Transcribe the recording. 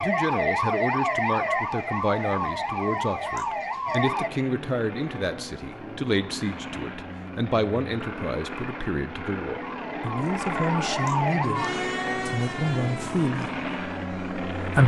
Two generals had orders to march with their combined armies towards Oxford, and if the king retired into that city, to lay siege to it, and by one enterprise put a period to the war. The wheels of our machine needed to make them run freely.